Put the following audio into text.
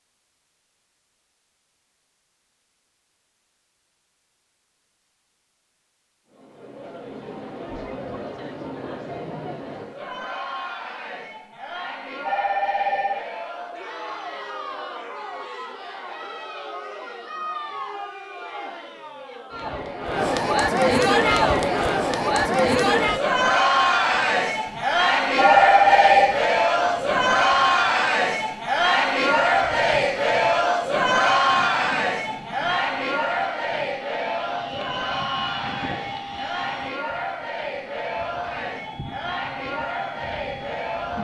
(no speech)